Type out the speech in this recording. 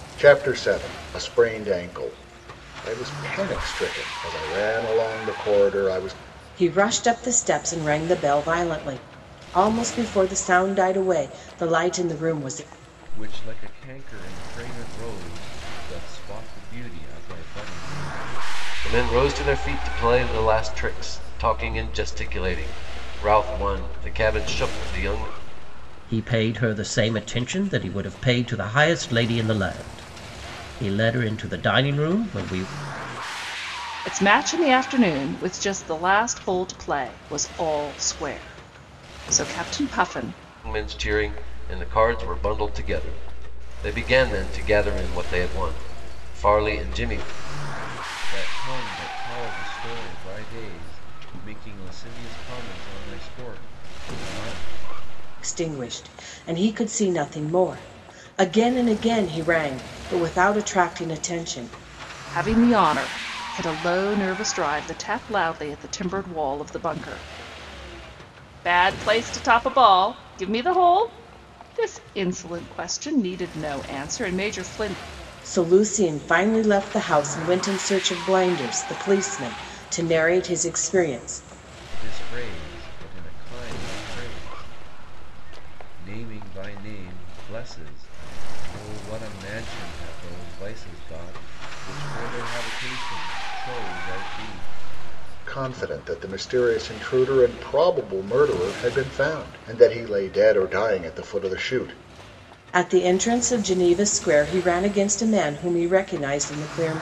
Chapter 7. A Sprained Ankle. I was panic-stricken as I ran along the corridor. He rushed up the steps and rang the bell violently. Almost before the sound died away, the light in the room was... which, like a canker in the fragrant rose, doth spot the beauty of thy budding. The men rose to their feet to play the last tricks, talking and gesticulating. Ralph won. The cabin shook with the young... He paid her the same attention that he would have paid to the highest lady in the land. He led her into the dining room when we... Its match in the afternoon, with just the last hole to play, was all square. So Captain Puffin... men's cheering, and the cards were bundled together. They began then to gather in what they had won. Farley and Jimmy... that tongue that tells the story of thy days, making lascivious comments on thy sport, extinguished, and he could see nothing more. Again and again he rang, but without attracting attention. Having the honor, hit a low, nervous drive that tapped loudly at the timbered wall of the bunker. Bad place to top a ball. Give me the hole. This insolent question needed no answer, and Major Flint... So Lucien finally left the house and went in search of Blinders, the policeman, to narrate his experience. This phrase, but in a kind of phrase, naming by name, blesses. Oh, what a mansion have those vices got, which for their habitation chose as be. Confident that the mysterious intruder and probable murderer had been found, and that he lay dead or dying at the foot of the chute. At the entrance of Geneva Square he ran against a man whom he recognized in the clear